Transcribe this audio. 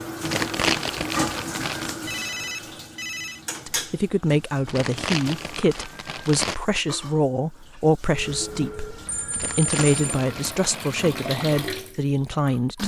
If he could make out whether he, Kit, was precious raw or precious deep, intimated by a distrustful shake of the head that he inclined to